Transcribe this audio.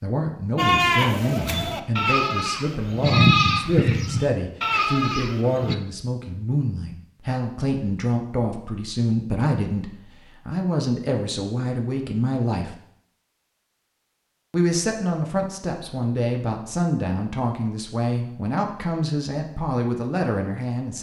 There weren't no ones doing anything, and the boat was slipping along, swift and steady, through the big water and the smoky moonlight. Hal Clayton dropped off pretty soon, but I didn't. I wasn't ever so wide awake in my life. We was sitting on the front steps one day about sundown talking this way, when out comes his Aunt Polly with a letter in her hand and